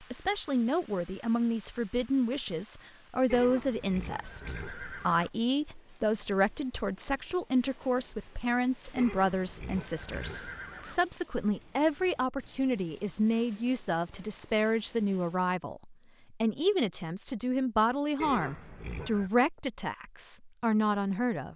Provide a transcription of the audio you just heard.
Especially noteworthy among these forbidden wishes are those of incest, i.e., those directed towards sexual intercourse with parents and brothers and sisters. Subsequently, every opportunity is made use of to disparage the new arrival, and even attempts to do him bodily harm, direct attacks, are not unheard of.